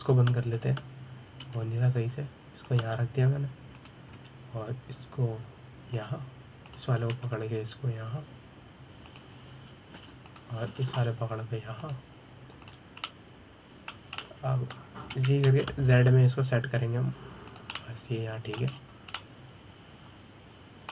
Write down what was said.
इसको बंद कर लेते हैं, हो नहीं रहा सही से। इसको यहाँ रख दिया मैंने और इसको यहाँ, इस वाले को पकड़ के इसको यहाँ और इस वाले पकड़ के यहाँ। अब ये करके Z में इसको सेट करेंगे हम, बस ये यहाँ ठीक है।